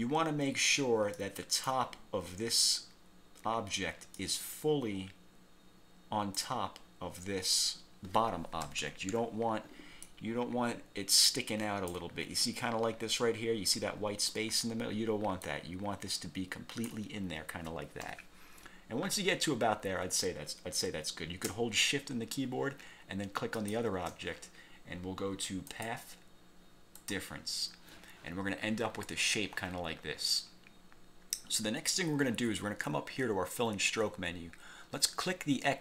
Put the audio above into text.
you want to make sure that the top of this object is fully on top of this bottom object. You don't want it sticking out a little bit. You see, kind of like this right here, you see that white space in the middle? You don't want that. You want this to be completely in there, kind of like that. And once you get to about there, I'd say that's good. You could hold Shift in the keyboard and then click on the other object, and we'll go to Path Difference. And we're going to end up with a shape kind of like this. So the next thing we're going to do is we're going to come up here to our Fill and Stroke menu. Let's click the X